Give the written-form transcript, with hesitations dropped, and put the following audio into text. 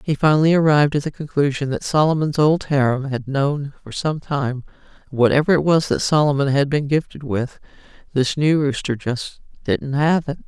He finally arrived at the conclusion that Solomon's old harem had known for some time whatever it was that Solomon had been gifted with, this new rooster just didn't have it.